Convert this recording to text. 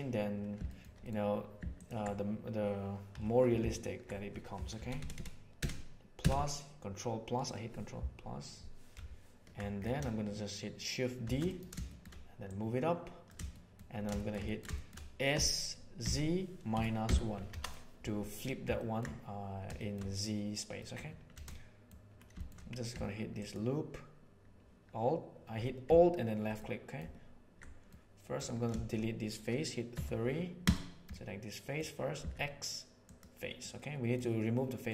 then the more realistic that it becomes. Okay, plus Control plus, I hit Control plus, and then I'm gonna just hit Shift D and then move it up, and I'm gonna hit SZ -1 to flip that one in Z space. Okay, I'm just gonna hit this loop, Alt, I hit Alt and then left click. Okay, first I'm gonna delete this face, hit 3, select this face first, X face. Okay, we need to remove the face